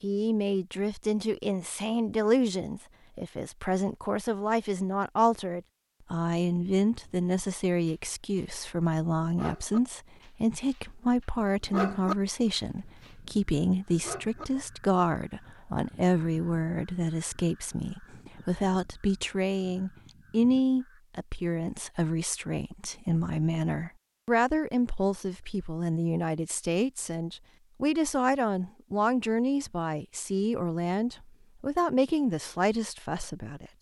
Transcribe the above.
He may drift into insane delusions if his present course of life is not altered. I invent the necessary excuse for my long absence and take my part in the conversation, keeping the strictest guard on every word that escapes me, without betraying any appearance of restraint in my manner. Rather impulsive people in the United States, and we decide on long journeys by sea or land without making the slightest fuss about it.